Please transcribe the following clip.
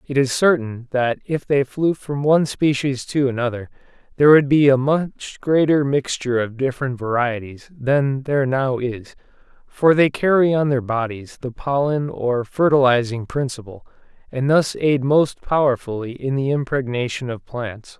It is certain that if they flew from one species to another, there would be a much greater mixture of different varieties than there now is, for they carry on their bodies the pollen or fertilizing principle, and thus aid most powerfully in the impregnation of plants.